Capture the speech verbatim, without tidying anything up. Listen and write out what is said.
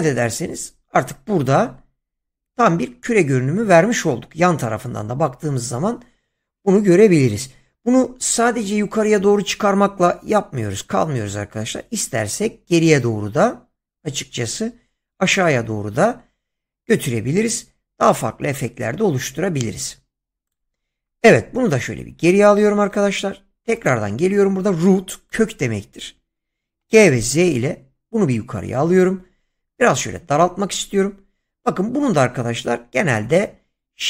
ederseniz artık burada tam bir küre görünümü vermiş olduk. Yan tarafından da baktığımız zaman bunu görebiliriz. Bunu sadece yukarıya doğru çıkarmakla yapmıyoruz, kalmıyoruz arkadaşlar. İstersek geriye doğru da açıkçası aşağıya doğru da götürebiliriz. Daha farklı efektler de oluşturabiliriz. Evet, bunu da şöyle bir geriye alıyorum arkadaşlar. Tekrardan geliyorum. Burada root kök demektir. G ve Z ile bunu bir yukarıya alıyorum. Biraz şöyle daraltmak istiyorum. Bakın bunun da arkadaşlar genelde